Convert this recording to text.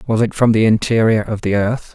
Was it from the interior of the earth?